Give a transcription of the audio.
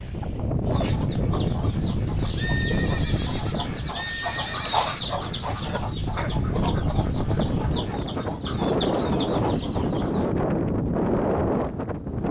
(no speech)